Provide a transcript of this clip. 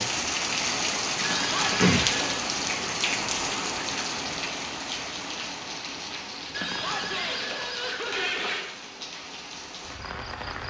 (no speech)